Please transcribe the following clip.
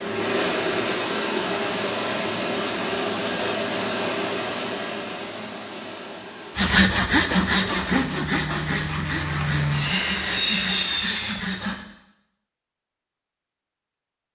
(no speech)